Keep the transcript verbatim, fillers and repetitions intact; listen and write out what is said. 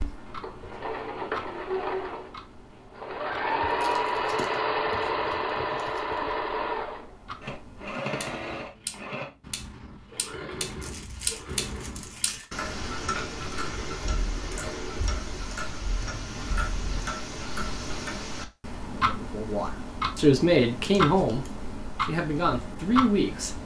What? She was made, came home. She had been gone three weeks.